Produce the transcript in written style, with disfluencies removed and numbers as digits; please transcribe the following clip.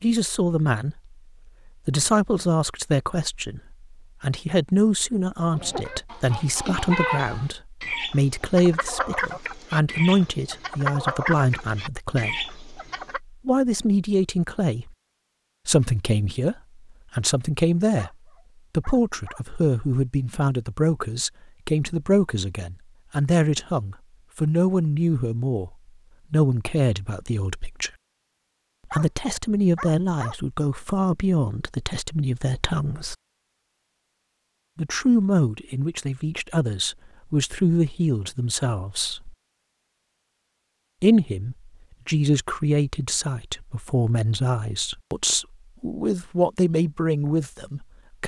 Jesus saw the man. The disciples asked their question, and he had no sooner answered it than he spat on the ground, made clay of the spittle, and anointed the eyes of the blind man with the clay. Why this mediating clay? Something came here, and something came there. The portrait of her who had been found at the broker's came to the broker's again, and there it hung, for no one knew her more. No one cared about the old picture. And the testimony of their lives would go far beyond the testimony of their tongues. The true mode in which they reached others was through the healed themselves. In him, Jesus created sight before men's eyes. With what they may bring with them